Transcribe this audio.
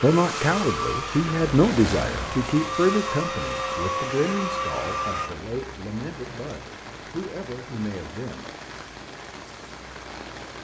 Though not cowardly, he had no desire to keep further company with the grinning skull of the late lamented Bud, whoever he may have been.